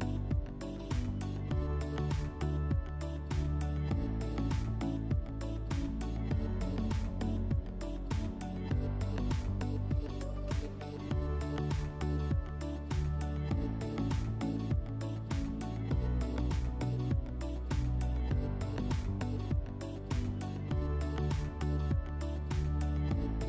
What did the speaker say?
(no speech)